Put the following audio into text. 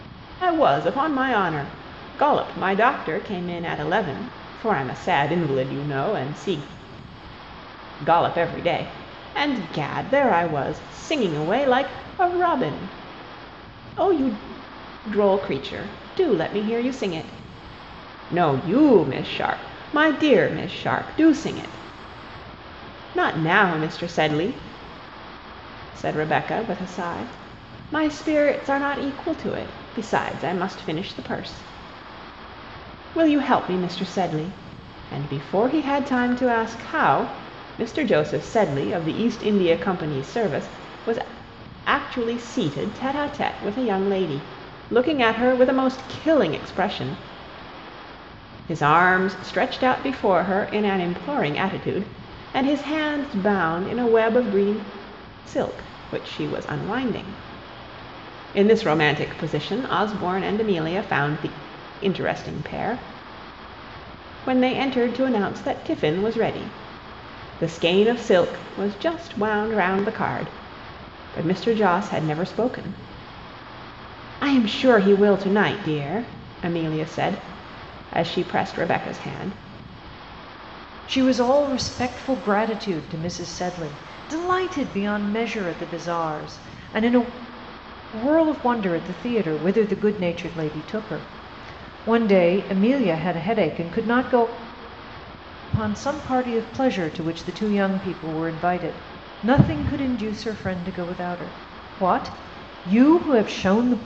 I was, upon my honour. Gollop, my doctor, came in at 11, for I'm a sad invalid, you know, and see Gollop every day, and gad, there I was, singing away like a robin. Oh, you droll creature, do let me hear you sing it. No, you, Miss Sharp, my dear Miss Sharp, do sing it. Not now, Mr. Sedley, said Rebecca with a sigh. My spirits are not equal to it. Besides, I must finish the purse. Will you help me, Mr. Sedley? And before he had time to ask how, Mr. Joseph Sedley of the East India Company's service was actually seated tete-a-tete with a young lady, looking at her with a most killing expression, his arms stretched out before her in an imploring attitude, and his hands bound in a web of green silk, which she was unwinding. In this romantic position Osborne and Amelia found the interesting pair, when they entered to announce that tiffin was ready. The skein of silk was just wound round the card, but Mr. Joss had never spoken. I am sure he will to-night, dear, Amelia said, as she pressed Rebecca's hand. She was all respectful gratitude to Mrs. Sedley, delighted beyond measure at the bazaars, and in a whirl of wonder at the theatre, whither the good-natured lady took her. One day Amelia had a headache and could not go upon some party of pleasure to which the two young people were invited. Nothing could induce her friend to go without her. What? You who have shown the